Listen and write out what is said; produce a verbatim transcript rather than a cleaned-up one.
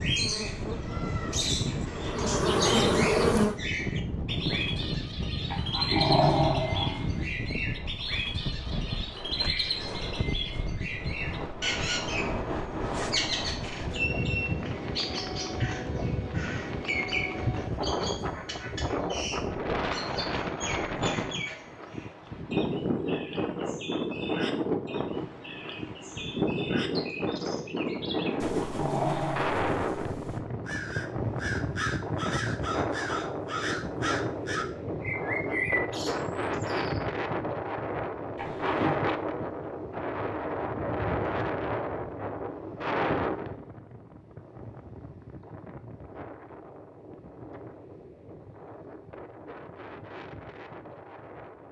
(no speech)